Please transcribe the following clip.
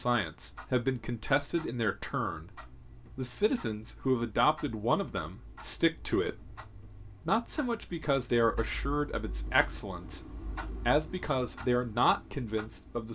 science have been contested in their turn, the citizens who have adopted one of them stick to it, not so much because they are assured of its excellence, as because they are not convinced of the